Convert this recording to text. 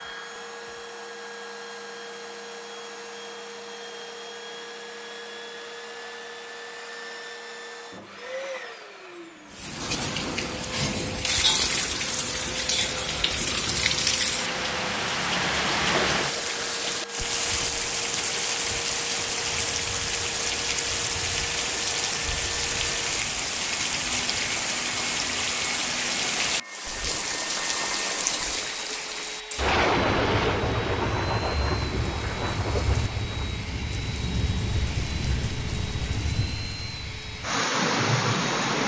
(no speech)